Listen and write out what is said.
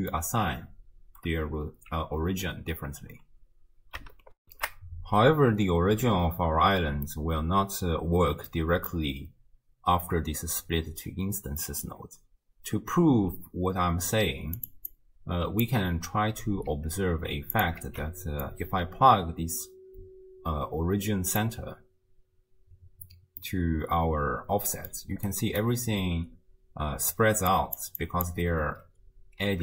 assign their origin differently. However, the origin of our islands will not work directly after this split to instances node. To prove what I'm saying, we can try to observe a fact that if I plug this origin center to our offsets, you can see everything spreads out because they're adding